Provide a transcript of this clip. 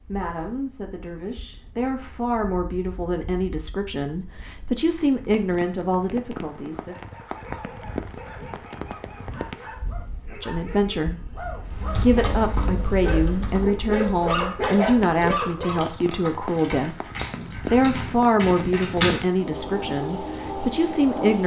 "Madam," said the dervish, "they are far more beautiful than any description, but you seem ignorant of all the difficulties that such an adventure. Give it up, I pray you, and return home, and do not ask me to help you to a cruel death. They are far more beautiful than any description, but you seem ignorant